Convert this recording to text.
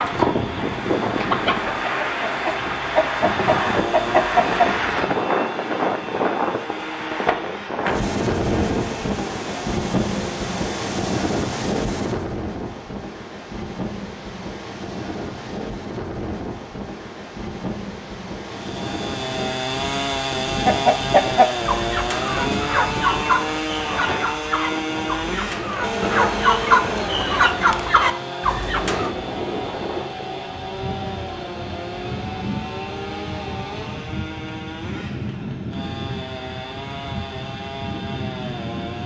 (no speech)